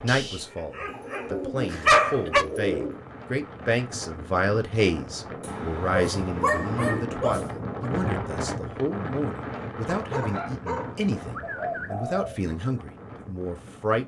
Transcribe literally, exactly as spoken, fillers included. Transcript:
Night was falling. The plain was cold and vague. Great banks of violet haze were rising in the gloom of the twilight. He wandered thus the whole morning, without having eaten anything, and without feeling hungry. More fright